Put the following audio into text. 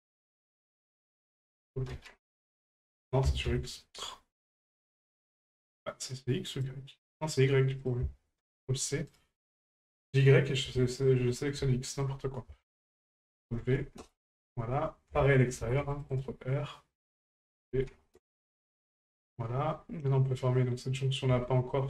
Non, c'est sur X. Ah, c'est X ou Y? Non, c'est Y du coup. Oui. C. Y et je sélectionne X, n'importe quoi. V. Voilà. Pareil à l'extérieur, hein, CTRL R. V. Voilà. Maintenant on peut fermer donc cette jonction là pas encore.